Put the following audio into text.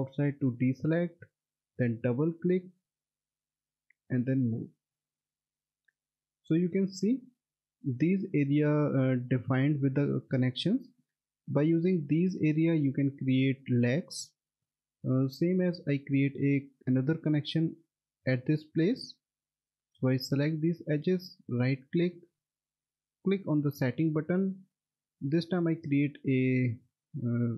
outside to deselect, then double click and then move. So you can see these area defined with the connections. By using these area you can create legs, same as I create another connection at this place. So I select these edges, right click, click on the setting button. This time I create a